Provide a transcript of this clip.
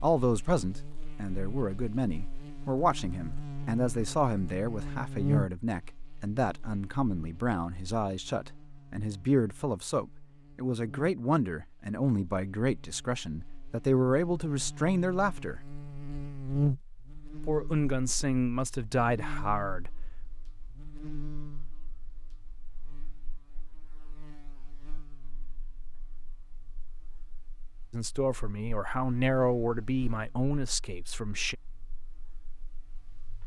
All those present, and there were a good many, were watching him, and as they saw him there with half a yard of neck, and that uncommonly brown, his eyes shut, and his beard full of soap, it was a great wonder, and only by great discretion, that they were able to restrain their laughter. Poor Ungan Singh must have died hard. In store for me, or how narrow were to be my own escapes from shame.